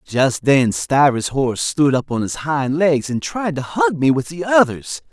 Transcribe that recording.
Just then, Styra's horse stood up on his hind legs and tried to hug me with the others.